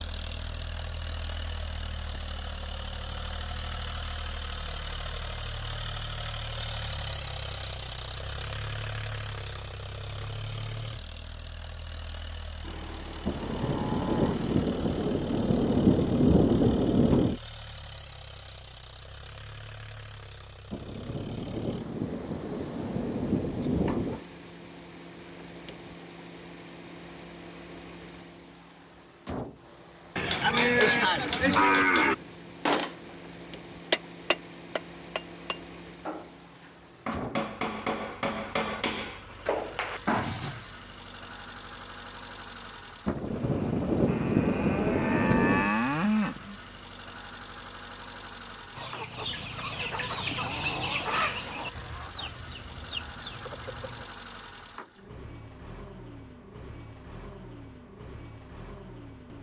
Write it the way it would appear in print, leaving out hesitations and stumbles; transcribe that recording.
(no speech)